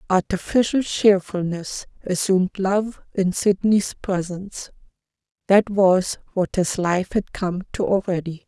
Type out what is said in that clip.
Artificial cheerfulness assumed love in Sydney's presence. That was what his life had come to already.